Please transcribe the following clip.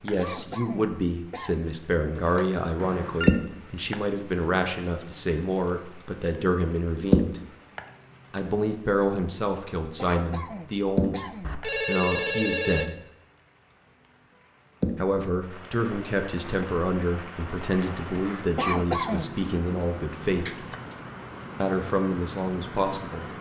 Yes, you would be, said Miss Berengaria ironically, and she might have been rash enough to say more, but that Durham intervened. I believe Beryl himself killed Simon, the old... No, he is dead. However, Durham kept his temper under and pretended to believe that Julius was speaking in all good faith. Got her from them as long as possible.